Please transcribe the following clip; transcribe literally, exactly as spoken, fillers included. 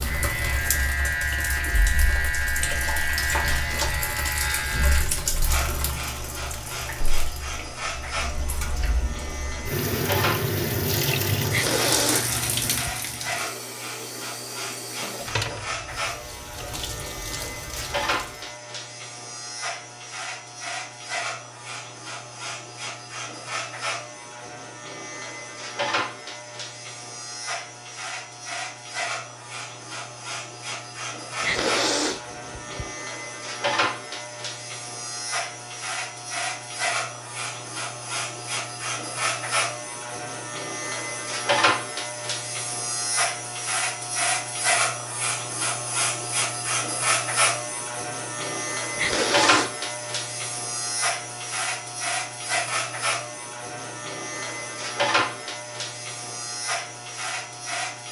(no speech)